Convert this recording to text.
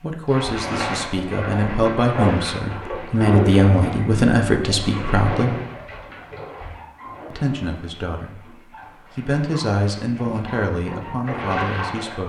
"What course is this you speak of, and impelled by whom, sir?" demanded the young lady, with an effort to speak proudly. The attention of his daughter. He bent his eyes involuntarily upon the father as he spoke.